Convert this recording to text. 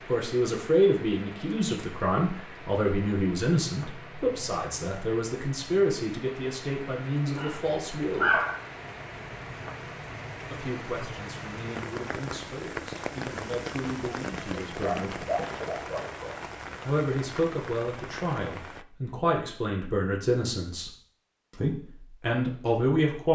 Of course, he was afraid of being accused of the crime, although he knew he was innocent. But besides that, there was the conspiracy to get the estate by means of the false will. A few questions from me and he would have been exposed, even had I truly believed he was drowned. However, he spoke up well at the trial, and quite explained Bernard's innocence. And although we have